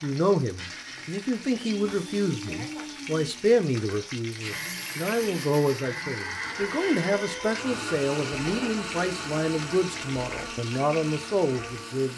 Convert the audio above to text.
You know him, and if you think he would refuse me, why spare me the refusal, and I will go as I told. We're going to have a special sale of a medium-priced line of goods tomorrow, and not on the soles which live